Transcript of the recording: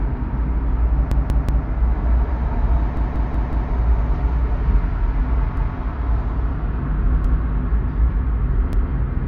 (no speech)